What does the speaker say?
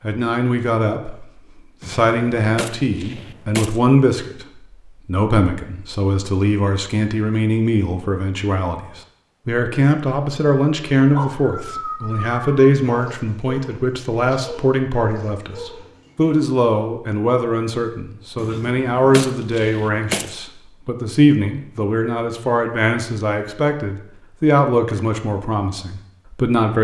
At 9 we got up, deciding to have tea, and with one biscuit, no pemmican, so as to leave our scanty remaining meal for eventualities. We are camped opposite our lunch cairn of the 4th, only half a day's march from the point at which the last porting party left us. Food is low and weather uncertain, so that many hours of the day were anxious. But this evening, though we're not as far advanced as I expected, the outlook is much more promising, but not very